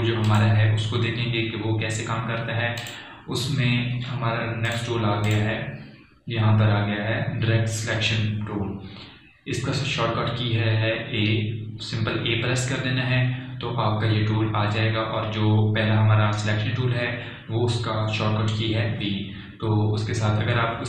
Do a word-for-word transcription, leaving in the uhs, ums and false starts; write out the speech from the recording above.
जो हमारा है उसको देखेंगे कि वो कैसे काम करता है। उसमें हमारा नेक्स्ट टूल आ गया है, यहाँ पर आ गया है डायरेक्ट सिलेक्शन टूल। इसका शॉर्टकट की है, है ए, सिंपल ए प्रेस कर देना है तो आपका ये टूल आ जाएगा। और जो पहला हमारा सिलेक्शन टूल है वो उसका शॉर्टकट की है बी। तो उसके साथ अगर आप